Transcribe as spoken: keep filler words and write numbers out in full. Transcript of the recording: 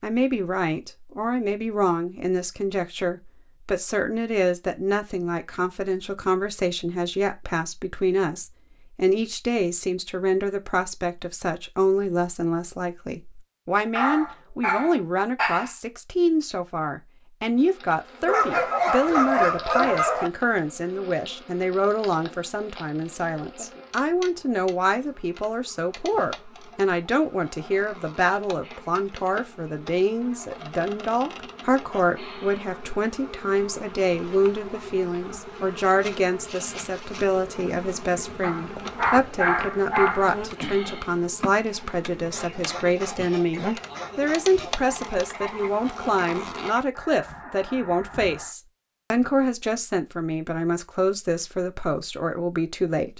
I may be right, or I may be wrong, in this conjecture; but certain it is that nothing like confidential conversation has yet passed between us, and each day seems to render the prospect of such only less and less likely. "Why, man, we've only run across sixteen so far, and you've got thirty!" Billy muttered a pious concurrence in the wish, and they rode along for some time in silence. "I want to know why the people are so poor, and I don't want to hear of the battle of Clontarf or the Danes at Dundalk." Harcourt would have twenty times a day wounded the feelings, or jarred against the susceptibility of his best friend. Upton could not be brought to trench upon the slightest prejudice of his greatest enemy. "There isn't a precipice that he won't climb, not a cliff that he won't face." "Glencore has just sent for me, but I must close this for the post, or it will be too late.